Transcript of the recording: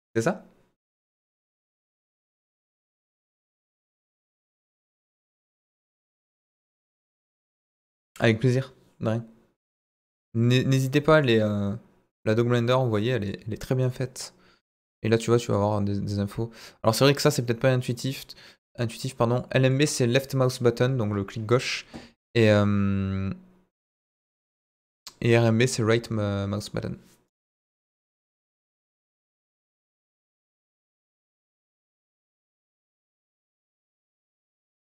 C'est ça? Avec plaisir, de rien. N'hésitez pas, la Dog Blender, vous voyez, elle est très bien faite. Et là, tu vois, tu vas avoir des infos. Alors, c'est vrai que ça, c'est peut-être pas intuitif. Pardon. LMB, c'est Left Mouse Button, donc le clic gauche. Et RMB, c'est Right Mouse Button.